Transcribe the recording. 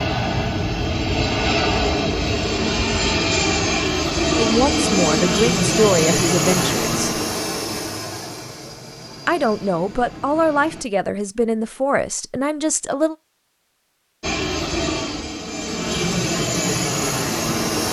Once more, the great story of his adventures. I don't know, but all our life together has been in the forest, and I'm just a little...